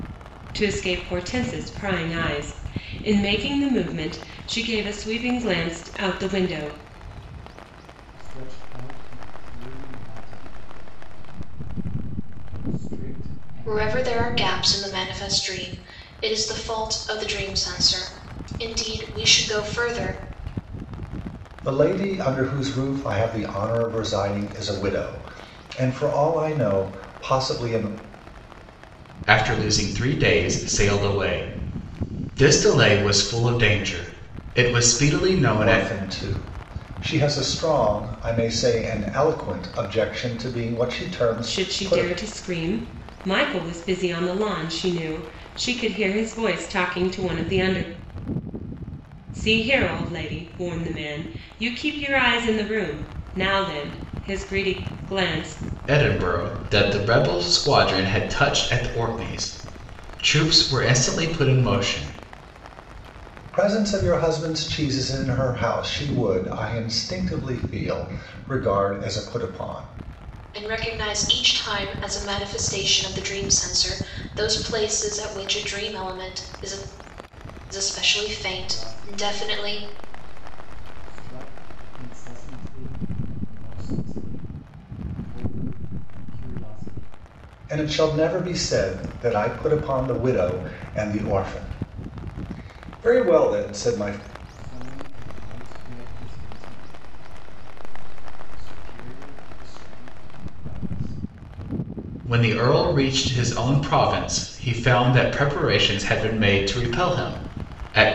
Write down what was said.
to escape Hortense's prying eyes. In making the movement, she gave a sweeping glance out the window. Wherever there are gaps in the manifest dream, it is the fault of the dream sensor. Indeed, we should go further. The lady under whose roof I have the honor of residing is a widow, and for all I know, possibly after losing 3 days, sailed away. This delay was full of danger. It was speedily known too. She has a strong, I may say an eloquent, objection to being what she terms... Should she dare to scream? Michael was busy on the lawn, she knew. She could hear his voice talking to one of the See here, old lady, warned the man. You keep your eyes in the room. Now then, his greedy glance... Edinburgh, that the rebel squadron had touched at the Orkneys. Troops were instantly put in motion. Presence of your husband's cheeses in her house she would, I instinctively feel, regard as a put-upon. And recognize each time as a manifestation of the dream sensor those places at which a dream element is especially faint, indefinitely. And it shall never be said that I put upon the widow and the orphan. Very well then, said my friend. When the Earl reached his own province, he found that preparations had been made to repel him.